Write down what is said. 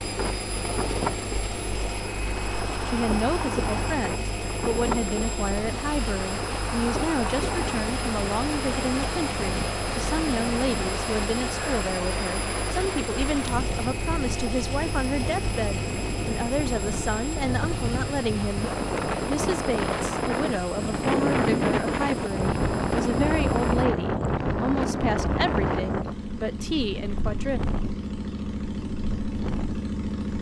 She had no physical friends but what had been acquired at Highbury, and was now just returned from a long visit in the country to some young ladies who had been at school there with her. Some people even talked of a promise to his wife on her deathbed, and others of the son and the uncle not letting him. Mrs. Bates, the widow of a former vicar of Highbury, was a very old lady, almost past everything but tea and quadrille.